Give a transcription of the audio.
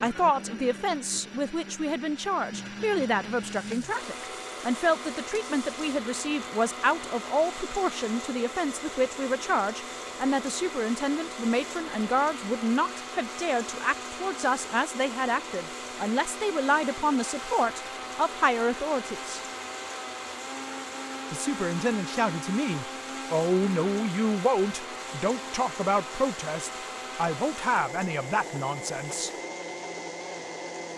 I thought of the offence with which we had been charged, merely that of obstructing traffic, and felt that the treatment that we had received was out of all proportion to the offence with which we were charged, and that the superintendent, the matron, and guards would not have dared to act towards us as they had acted, unless they relied upon the support of higher authorities. The superintendent shouted to me, "Oh, no, you won't. Don't talk about protest. I won't have any of that nonsense."